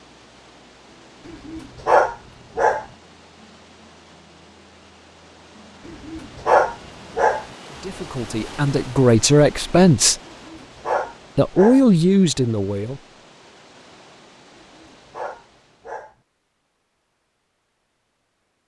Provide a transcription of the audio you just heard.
Difficulty and at greater expense. The oil used in the wheel